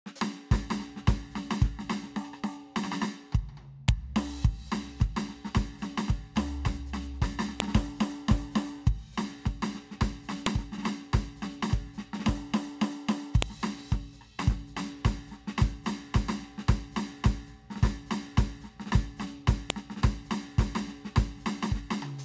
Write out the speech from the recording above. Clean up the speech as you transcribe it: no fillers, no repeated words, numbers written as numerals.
(no speech)